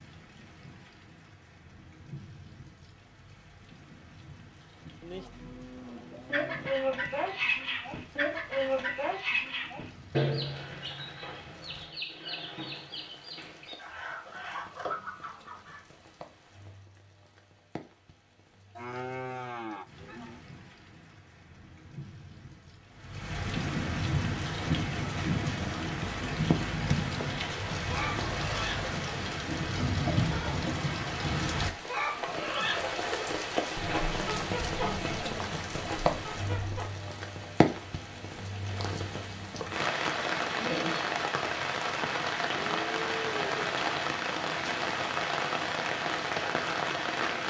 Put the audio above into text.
Nicht.